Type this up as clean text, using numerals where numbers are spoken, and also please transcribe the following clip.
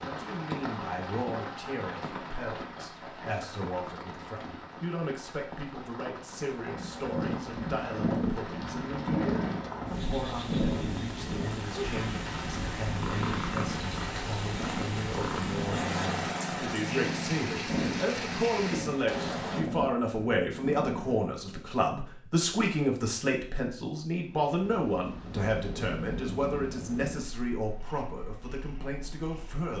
What do you mean by raw material for poems? Asked Sir Walter with a frown. You don't expect people to write serious stories and dialogue poems, do you? Before Unc Billy reached the end of his chamber, a heavy rain pressed into the hall, pouring over more and more. It'll be a great saving. And if the corner we select be far enough away from the other corners of the club, the squeaking of the slate pencils need bother no one. To have determined is whether it is necessary or proper for the complaints to go further.